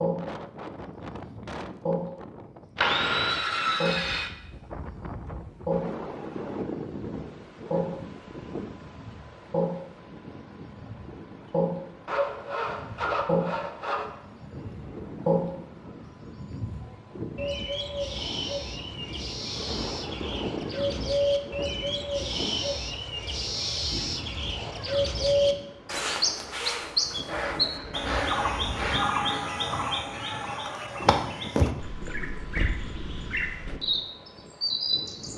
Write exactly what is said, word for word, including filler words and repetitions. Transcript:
(no speech)